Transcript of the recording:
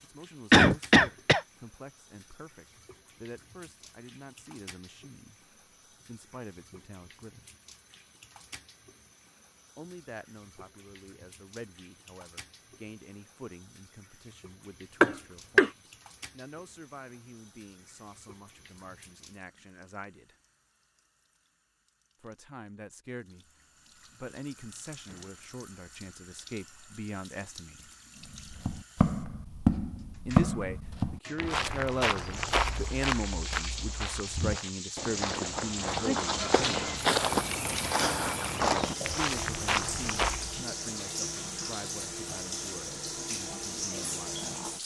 Its motion was so swift, complex, and perfect that at first I did not see it as a machine, in spite of its metallic glitter. Only that known popularly as the redweed, however, gained any footing in competition with the terrestrial forms. Now, no surviving human being saw so much of the Martians in action as I did. For a time, that scared me, but any concession would have shortened our chance of escape beyond estimating. In this way, the curious parallelism to animal motions, which was so striking and disturbing to the human ability, not bring myself to describe what I could not endure, even to continue alive.